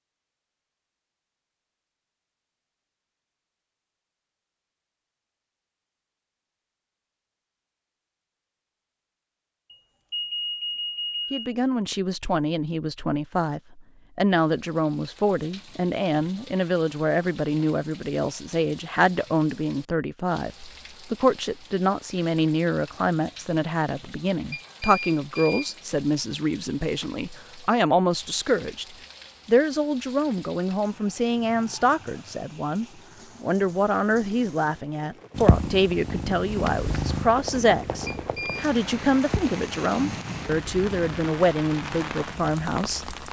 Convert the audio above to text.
He had begun when she was 20 and he was 25. And now that Jerome was 40, and Anne, in a village where everybody knew everybody else's age, had to own to being 35, the courtship did not seem any nearer a climax than it had at the beginning. "Talking of girls," said Mrs. Reeves impatiently, "I am almost discouraged." "There's old Jerome going home from seeing Anne Stockard," said one. "Wonder what on earth he's laughing at. Poor Octavia could tell you I was as cross as X. How did you come to think of it, Jerome?" A year or two there had been a wedding in the Big Brick farmhouse.